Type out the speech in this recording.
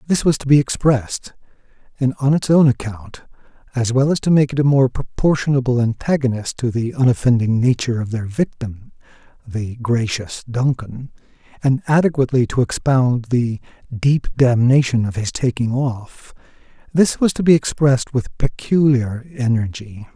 This was to be expressed, and on its own account, as well as to make it a more proportionable antagonist to the unoffending nature of their victim, the gracious Duncan, and adequately to expound the deep damnation of his taking off, this was to be expressed with peculiar energy.